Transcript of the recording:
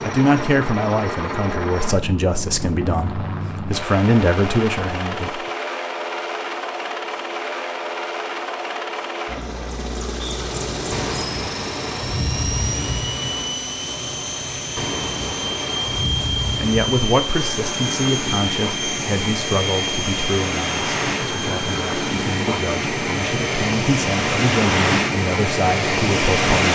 "I do not care for my life in a country where such injustice can be done," his friend endeavored to assure him. And yet with what persistency of conscience had he struggled to be true and honest! Sir Captain Jack continued to judge, and he should obtain the consent of the gentlemen on the other side who were postponing